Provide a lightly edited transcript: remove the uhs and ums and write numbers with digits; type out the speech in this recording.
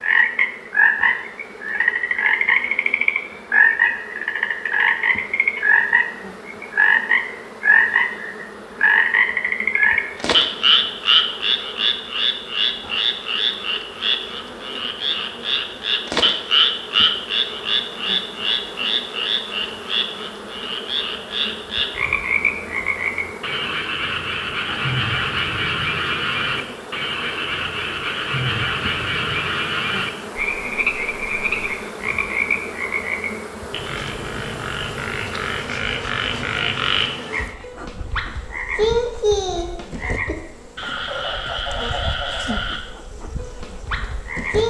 (no speech)